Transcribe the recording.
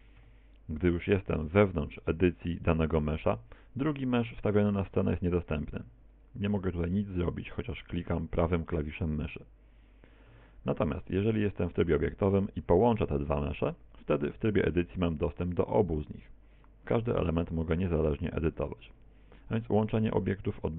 Gdy już jestem wewnątrz edycji danego mesza, drugi mesz wstawiony na stronę jest niedostępny. Nie mogę tutaj nic zrobić, chociaż klikam prawym klawiszem myszy. Natomiast jeżeli jestem w trybie obiektowym i połączę te dwa mesze, wtedy w trybie edycji mam dostęp do obu z nich. Każdy element mogę niezależnie edytować. A więc łączenie obiektów odbywa